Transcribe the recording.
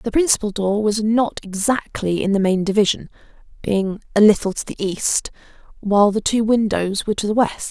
The principal door was not exactly in the main division, being a little to the east, while the 2 windows were to the west.